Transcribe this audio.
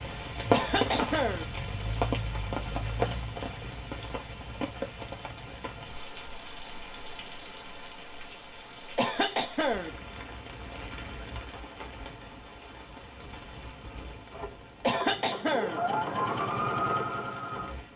(no speech)